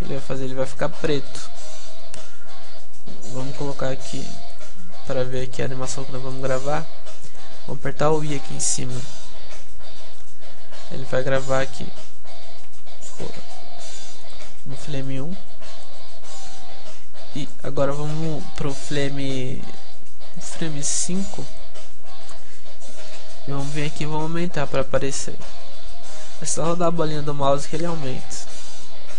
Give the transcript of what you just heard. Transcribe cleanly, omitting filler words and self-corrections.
Ele vai ficar preto. Vamos colocar aqui para ver aqui a animação que nós vamos gravar. Vamos apertar o I aqui em cima. Ele vai gravar aqui no frame 1. E agora vamos pro frame 5. E vamos vir aqui e vamos aumentar para aparecer. É só rodar a bolinha do mouse que ele aumenta.